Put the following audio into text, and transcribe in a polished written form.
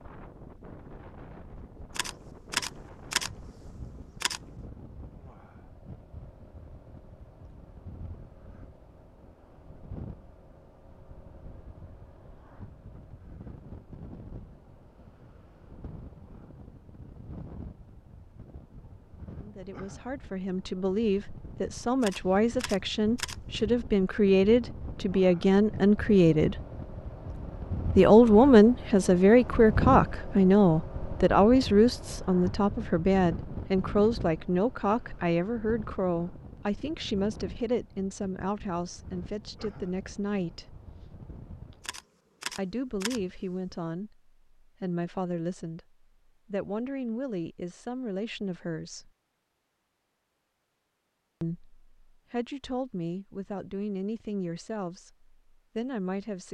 That it was hard for him to believe that so much wise affection should have been created to be again uncreated. The old woman has a very queer cock, I know, that always roosts on the top of her bed and crows like no cock I ever heard crow. I think she must have hid it in some outhouse and fetched it the next night. I do believe, he went on, and my father listened, that Wandering Willie is some relation of hers. Had you told me without doing anything yourselves, then I might have